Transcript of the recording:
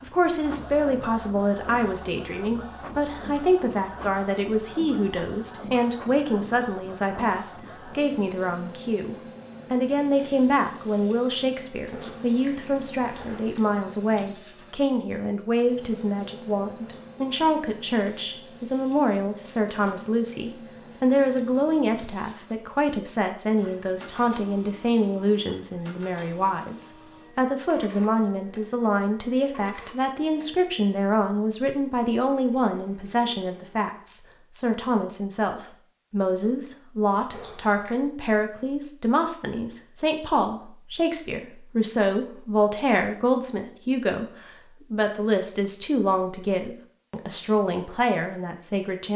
Of course it is barely possible that I was daydreaming, but I think the facts are that it was he who dozed, and, waking suddenly as I passed, gave me the wrong cue. And again they came back when Will Shakespeare, a youth from Stratford 8 miles away, came here and waved his magic wand. In Charlecote Church is a memorial to Sir Thomas Lucy, and there is a glowing epitaph that quite upsets any of those taunting and defaming allusions in The Merry Wives. At the foot of the monument is a line to the effect that the inscription thereon was written by the only one in possession of the facts, Sir Thomas himself. Moses, Lot, Tarquin, Pericles, Demosthenes, St. Paul, Shakespeare, Rousseau, Voltaire, Goldsmith, Hugo, but the list is too long to give. A strolling player in that sacred channel